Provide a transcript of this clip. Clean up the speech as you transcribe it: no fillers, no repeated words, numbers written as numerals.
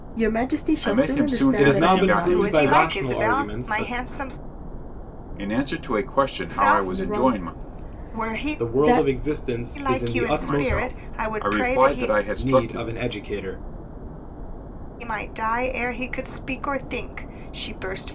Your Majesty shall soon understand. It has now been proved by rational arguments. My handsome. In answer to a question how I was enjoying the world of existence is in the utmost spirit, I replied that I had need of an educator. He might die ere he could speak or think. She burst